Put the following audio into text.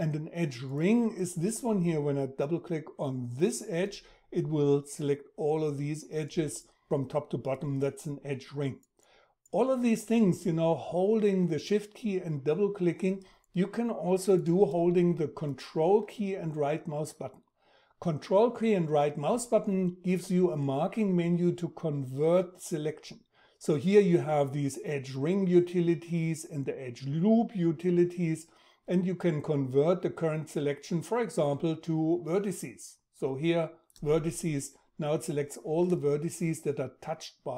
And an edge ring is this one here. When I double click on this edge, it will select all of these edges from top to bottom. That's an edge ring. All of these things, you know, holding the shift key and double clicking, you can also do holding the control key and right mouse button. Control key and right mouse button gives you a marking menu to convert selection. So here you have these edge ring utilities and the edge loop utilities, and you can convert the current selection, for example, to vertices. So here, vertices, now it selects all the vertices that are touched by